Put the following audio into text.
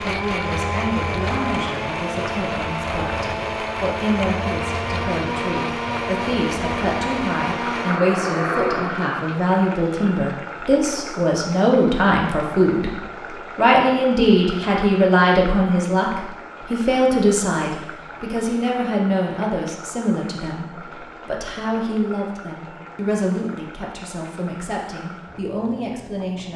The war was ended in a measure of his attendants, but in their haste to clear the tree, the thieves had cut too high and wasted 1.5 feet of valuable timber. This was no time for food. Rightly indeed had he relied upon his luck. He failed to decide, because he never had known others similar to them. But how he loved them! He resolutely kept herself from accepting the only explanation